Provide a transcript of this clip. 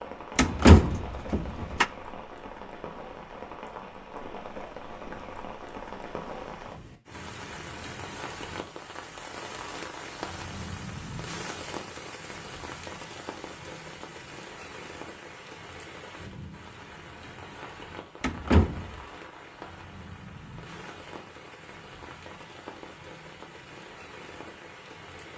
(no speech)